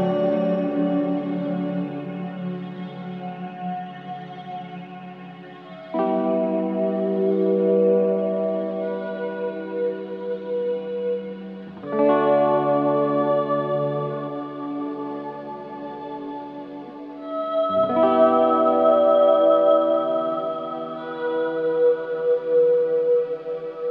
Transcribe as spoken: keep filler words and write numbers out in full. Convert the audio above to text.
(no speech)